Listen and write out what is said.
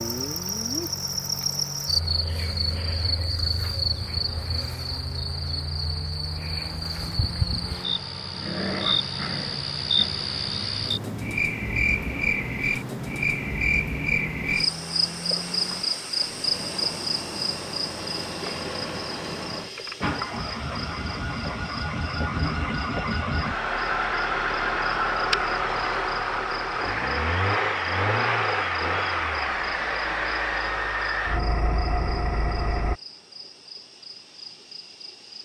(no speech)